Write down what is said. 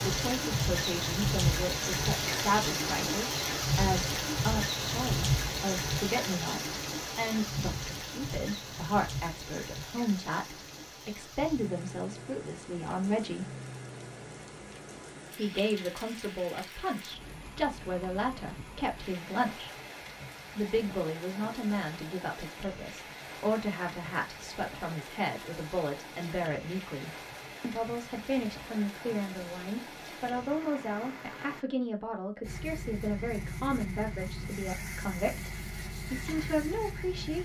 The point of quotations and the works of such established writers as of Forget-Me-Not and Dr. Cupid, the heart expert of Home Chat, expended themselves fruitlessly on Reggie. He gave the constable a punch just where the latter kept his lunch. The big bully was not a man to give up his purpose, or to have the hat swept from his head with a bullet and bear it meekly. Bubbles had vanished from the clear amber wine, but although Moselle, at half a guinea a bottle, could scarcely have been a very common beverage to the ex-convict, he seemed to have no appreciation